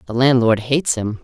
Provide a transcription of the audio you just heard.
The landlord hates him.